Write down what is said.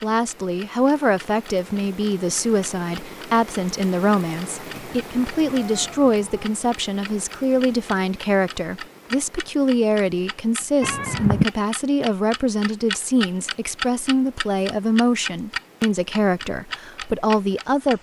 Lastly, however effective may be the suicide absent in the romance, it completely destroys the conception of his clearly defined character. This peculiarity consists in the capacity of representative scenes expressing the play of emotion, means a character, but all the other